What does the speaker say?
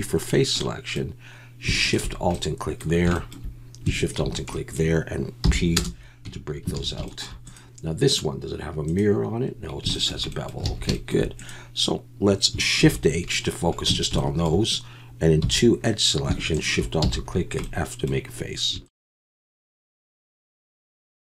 for face selection, Shift Alt and click there, Shift Alt and click there, and P to break those out. Now this one, does it have a mirror on it? No, it just has a bevel. Okay, good. So let's Shift H to focus just on those, and in 2 edge selection, Shift Alt and click and F to make a face.